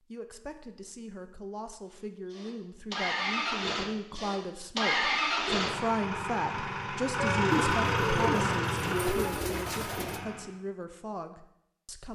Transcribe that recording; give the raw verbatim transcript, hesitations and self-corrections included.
You expected to see her colossal figure loom through that reeking blue cloud of smoke from frying fat, just as you expect the Palisades to appear from the drifting Hudson River fog.